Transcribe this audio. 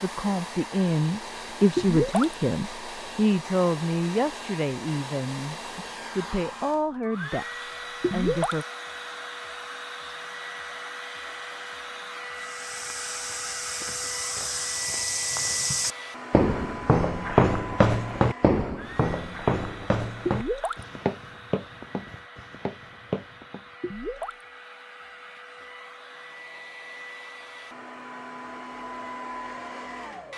the Comte Inn if she would take him. He told me yesterday even would pay all her debts and give her